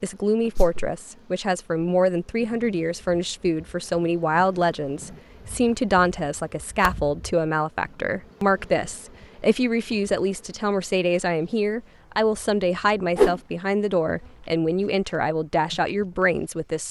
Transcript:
This gloomy fortress, which has for more than 300 years furnished food for so many wild legends, seemed to Dantes like a scaffold to a malefactor. Mark this: if you refuse at least to tell Mercedes I am here, I will someday hide myself behind the door, and when you enter I will dash out your brains with this